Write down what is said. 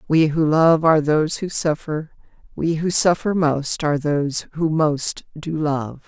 We who love are those who suffer. We who suffer most are those who most do love.